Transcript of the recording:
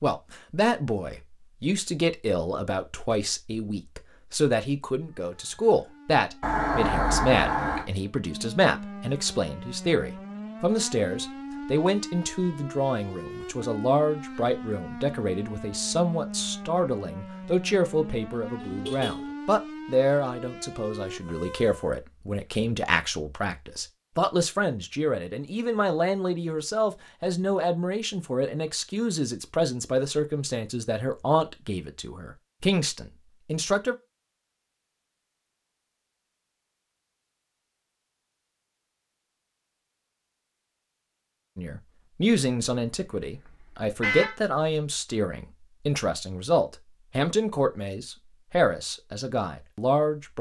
Well, that boy used to get ill about twice a week so that he couldn't go to school. That made Harris mad, and he produced his map and explained his theory. From the stairs, they went into the drawing room, which was a large, bright room decorated with a somewhat startling, though cheerful paper of a blue ground. But there, I don't suppose I should really care for it when it came to actual practice. Thoughtless friends jeer at it, and even my landlady herself has no admiration for it and excuses its presence by the circumstances that her aunt gave it to her. Kingston, instructor Musings on Antiquity. I forget that I am steering. Interesting result. Hampton Court Maze. Harris as a guide. Large